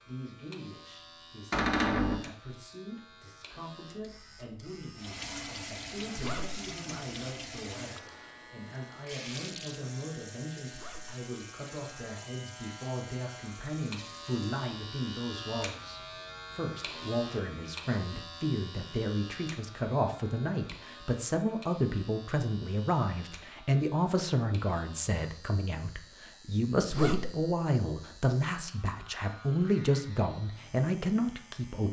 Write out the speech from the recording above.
These images, he said, have pursued, discomfited, and wounded me, but seem to not even I love so well. And as I at no other mode of vengeance, I will cut off their heads before their companions who lie within those walls. First, Walter and his friend feared that their retreat was cut off for the night, but several other people presently arrived, and the officer on guard said, coming out, "You must wait a while. The last batch have only just gone, and I cannot keep out